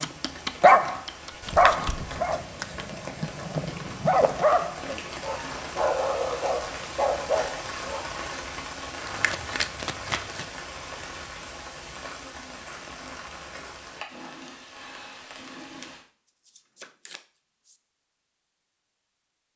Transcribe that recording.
(no speech)